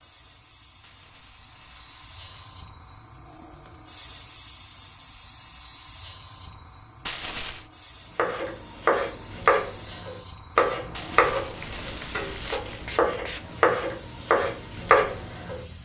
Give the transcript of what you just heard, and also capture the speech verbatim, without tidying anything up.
(no speech)